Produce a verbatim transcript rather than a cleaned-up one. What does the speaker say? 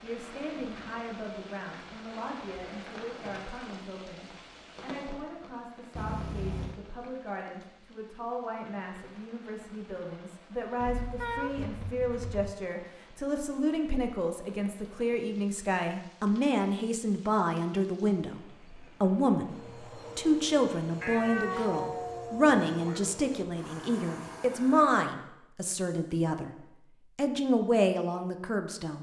We are standing high above the ground in the loggia into which our apartments open, and I point across the soft haze of the public gardens to a tall white mass of university buildings that rise with a free and fearless gesture to lift saluting pinnacles against the clear evening sky. A man hastened by under the window. A woman, two children, a boy and a girl, running and gesticulating eagerly. "It's mine," asserted the other, edging away along the curbstone.